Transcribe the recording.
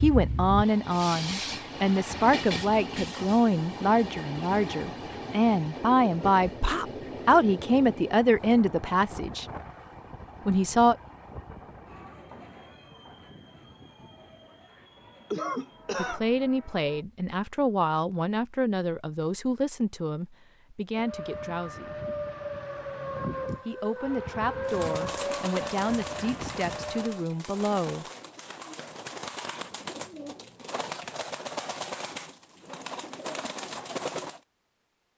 He went on, and the spark of light kept growing larger and larger, and by, pop! out he came at the other end of the passage. When he saw he played, and after a while, one after another of those who listened to him began to get drowsy. He opened the trap door and went down the steep steps to the room below.